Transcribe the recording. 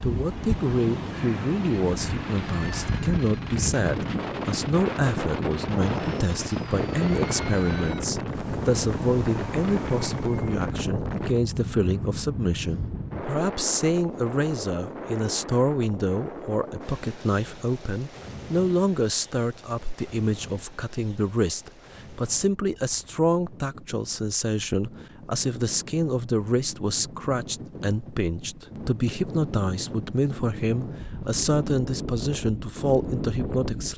To what degree he really was hypnotized cannot be said, as no effort was made to test it by any experiments, thus avoiding any possible reaction against the feeling of submission. Perhaps seeing a razor in a store window or a pocket-knife open no longer stirred up the image of cutting the wrist, but simply a strong tactile sensation, as if the skin of the wrist was scratched and pinched. To be hypnotized would mean for him a certain disposition to fall into hypnotic